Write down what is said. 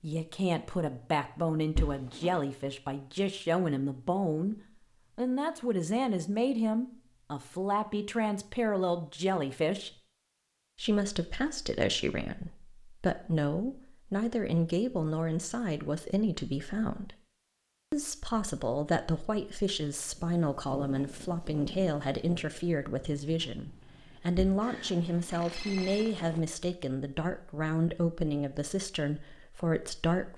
You can't put a backbone into a jellyfish by just showing him the bone. And that's what his aunt has made him, a flappy transparallel jellyfish. She must have passed it as she ran. But no, neither in gable nor inside was any to be found. It is possible that the white fish's spinal column and flopping tail had interfered with his vision, and in launching himself he may have mistaken the dark round opening of the cistern for its dark